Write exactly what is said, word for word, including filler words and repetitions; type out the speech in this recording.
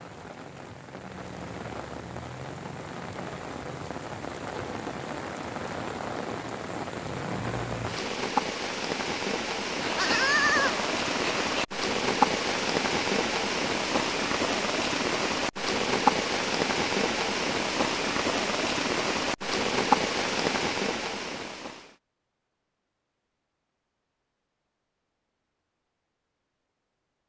(no speech)